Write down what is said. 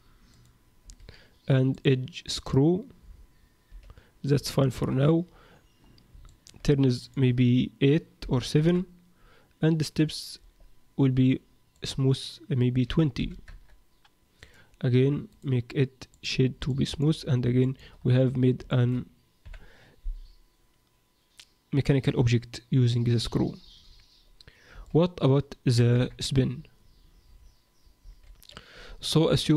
and edge screw. That's fine for now. Turns maybe 8 or 7, and the steps will be smooth, maybe 20. Again, make it shade to be smooth, and again we have made an mechanical object using the screw. What about the spin? So assume